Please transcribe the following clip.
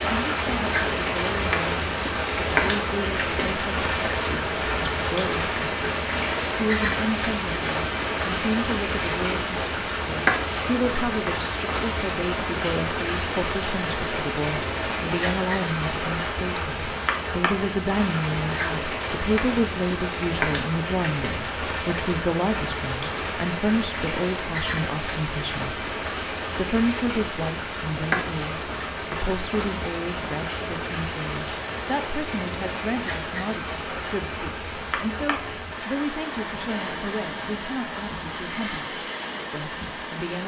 He wrote Harvey that strictly forbade people to use corporal punishment to the boy, and began allowing him to come upstairs to him. Though there was a dining room in the house, the table was laid as usual in the drawing room, which was the largest room, and furnished with old-fashioned ostentation. The furniture was white and very old, upholstered in old red silk material. That personage had granted us an audience, so to speak, and so, though we thank you for showing us the way, we cannot ask you to accompany us. Then he began